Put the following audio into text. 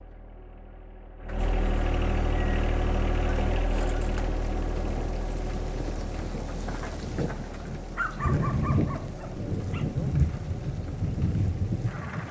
(no speech)